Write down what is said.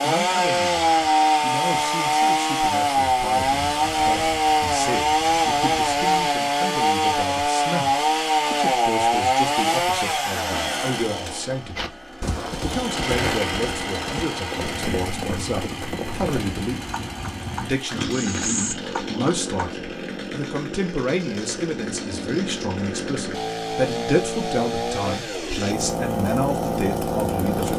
Sanctity. The Count's red lips were undertaken towards oneself, thoroughly believed. Predictions were indeed most likely, and the contemporaneous evidence is very strong and explicit that he did foretell the time, place, and manner of the death of Louis XV.